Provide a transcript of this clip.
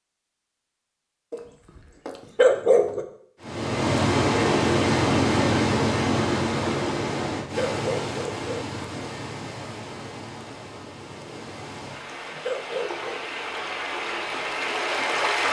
(no speech)